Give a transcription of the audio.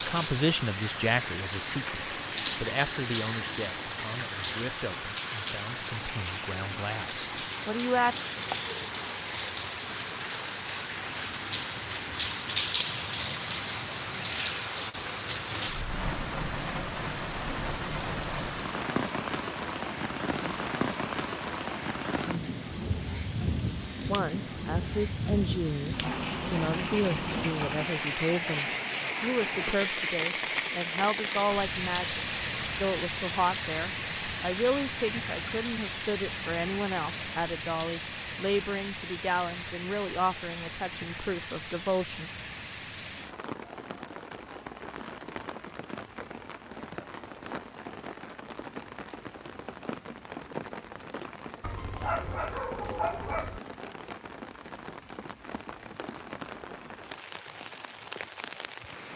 composition of this jacker was a secret, but after the owner's death, I found it was ripped open and found to contain ground glass. What are you at? Once, Fritz and Jeans came out of the earth to do whatever he told them. You were superb today. It held us all like magic, though it was so hot there. I really think I couldn't have stood it for anyone else, added Dolly, laboring to be gallant and really offering a touching proof of devotion.